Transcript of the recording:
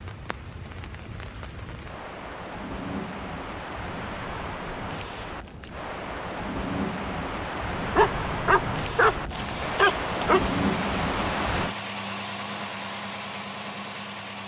(no speech)